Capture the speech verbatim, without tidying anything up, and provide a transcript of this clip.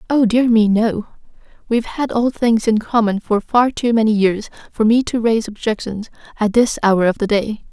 Oh dear me, no. We've had all things in common for far too many years for me to raise objections at this hour of the day.